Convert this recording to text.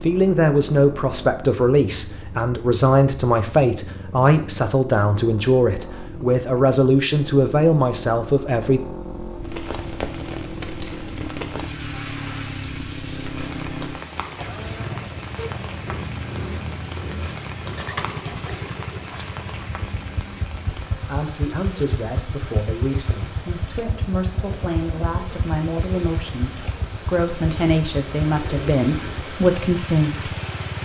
Feeling there was no prospect of release, and resigned to my fate, I settled down to endure it, with a resolution to avail myself of every and the answers read before they reached me. In swift, merciful flame, the last of my mortal emotions, gross and tenacious they must have been, was consumed.